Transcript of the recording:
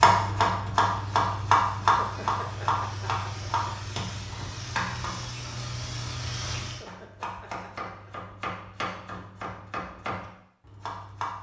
(no speech)